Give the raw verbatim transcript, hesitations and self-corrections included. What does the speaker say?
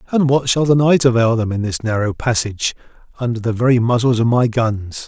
And what shall the night avail them in this narrow passage, under the very muzzles of my guns?